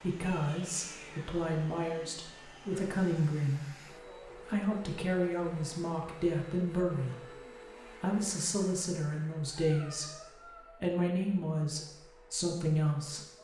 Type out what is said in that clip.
"Because," replied Myers with a cunning grin, "I hope to carry out his mock death in Bury. I was a solicitor in those days, and my name was something else.